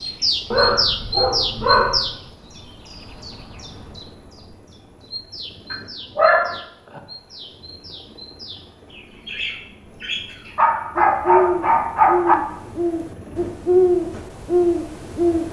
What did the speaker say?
(no speech)